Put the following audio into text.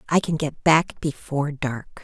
I can get back before dark.